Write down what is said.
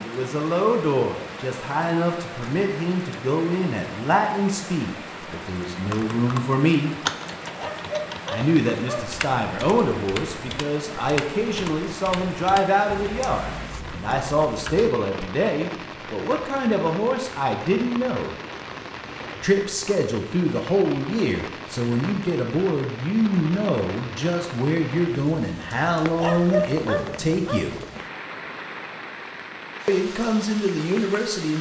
It was a low door, just high enough to permit him to go in at lightning speed, but there was no room for me. I knew that Mr. Stiver owned a horse because I occasionally saw him drive out of the yard, and I saw the stable every day, but what kind of a horse I didn't know. Trips scheduled through the whole year, so when you get aboard, you know just where you're going and how long it will take you. It comes into the university